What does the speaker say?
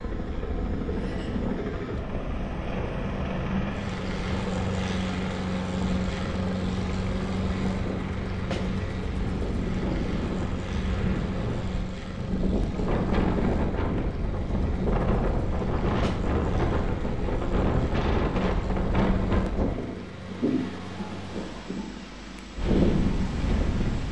(no speech)